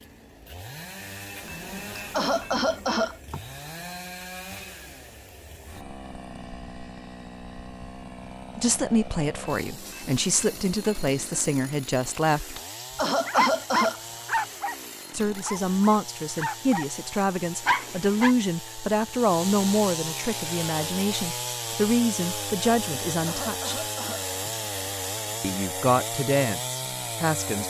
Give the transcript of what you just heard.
Just let me play it for you. And she slipped into the place the singer had just left. Sir, this is a monstrous and hideous extravagance, a delusion, but after all, no more than a trick of the imagination. The reason, the judgment is untouched. You've got to dance. Haskins